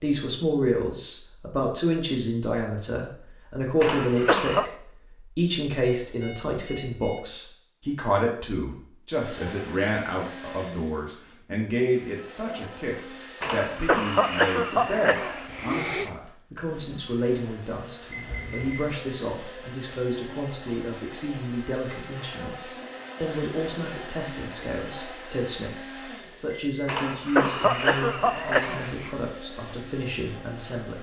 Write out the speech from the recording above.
These were small reels, about 2 inches in diameter and 1/4 of an inch thick, each encased in a tight-fitting box. He caught it, too, just as it ran out of doors, and gave it such a kick that Piggy lay dead on the spot. The contents were laden with dust, but he brushed this off and disclosed a quantity of exceedingly delicate instruments. Then with automatic testing scales, said Smith, such as is used in weighing patent leather products after finishing and assembling.